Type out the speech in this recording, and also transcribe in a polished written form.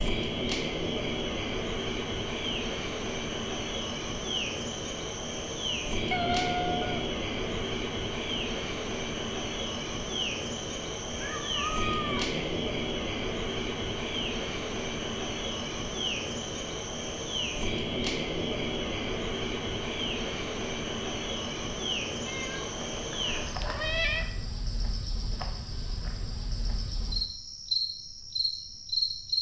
(no speech)